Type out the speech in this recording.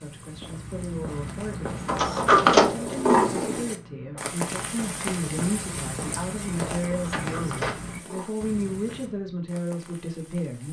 such questions for your authorities. Possibility of injecting food into society out of the materials used before we knew which of those materials would disappear.